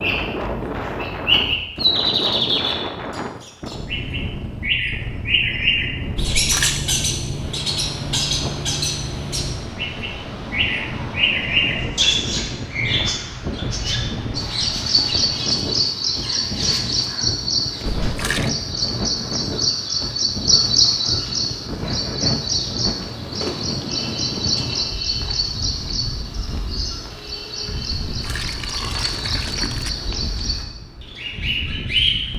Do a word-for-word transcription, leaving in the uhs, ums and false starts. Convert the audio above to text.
(no speech)